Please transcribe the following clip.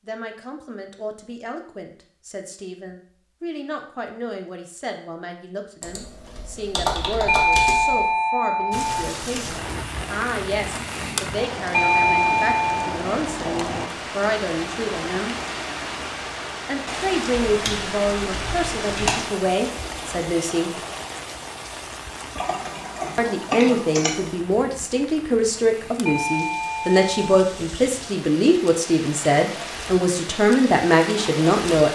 "Then my compliment ought to be eloquent," said Stephen, really not quite knowing what he said while Maggie looked at him, seeing that the words were so far beneath the occasion. "Ah, yes, if they carry on their manufactures in their own style, for I don't intrude on them." "And pray bring with you the volume of Percy that you took away," said Lucy. Hardly anything could be more distinctly characteristic of Lucy than that she both implicitly believed what Stephen said and was determined that Maggie should not know